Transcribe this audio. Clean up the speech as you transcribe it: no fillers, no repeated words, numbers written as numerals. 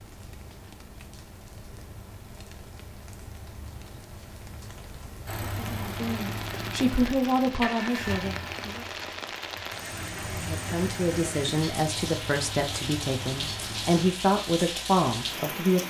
She put her water pot on her shoulder. He had come to a decision as to the first step to be taken, and he thought with a qualm of the